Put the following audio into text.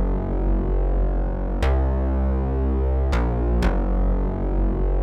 (no speech)